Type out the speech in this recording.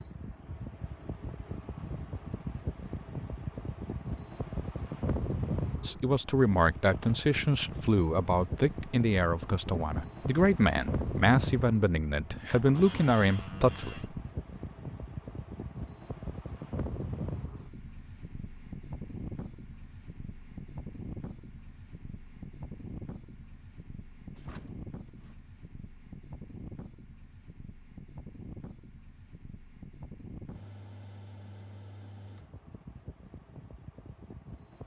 It was to remark that concessions flew about thick in the air of Costaguana. The great man, massive and benignant, had been looking at him thoughtfully.